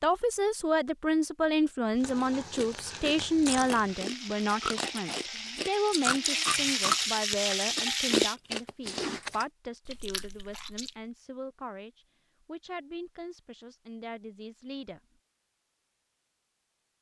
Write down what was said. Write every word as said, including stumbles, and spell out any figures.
The officers who had the principal influence among the troops stationed near London were not his friends. They were men distinguished by valor and conduct in the field, but destitute of the wisdom and civil courage which had been conspicuous in their deceased leader.